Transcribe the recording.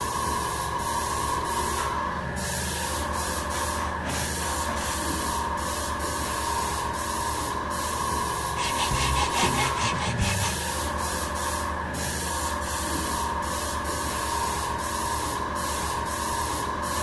(no speech)